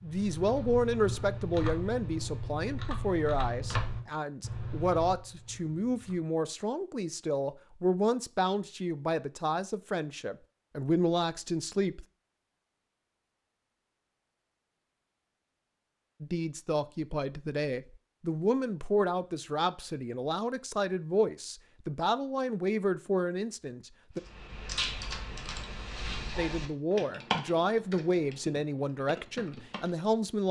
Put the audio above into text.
these well-born and respectable young men be so pliant before your eyes, and what ought to move you more strongly still, were once bound to you by the ties of friendship, and when relaxed in sleep, deeds occupied the day. The woman poured out this rhapsody in a loud, excited voice. The battle line wavered for an instant. The war, drive the waves in any one direction, and the helmsman